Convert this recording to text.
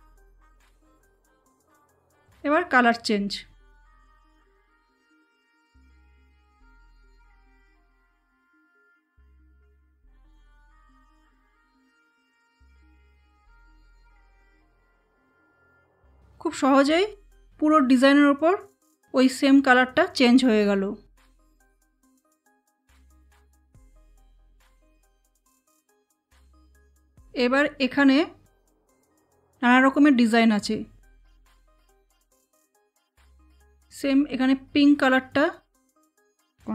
এবার colour change, খুব সহজেই পুরো ডিজাইনের উপর ওই সেম কালারটা চেঞ্জ হয়ে গেল। এবার এখানে নানা রকমের ডিজাইন আছে। সেম এখানে পিঙ্ক কালারটা